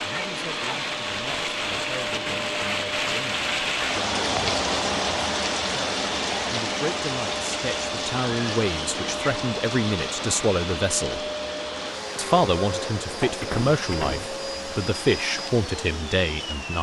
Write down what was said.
Great delight sketched the towering waves which threatened every minute to swallow the vessel. His father wanted him to fit for commercial life, but the fish haunted him day and night.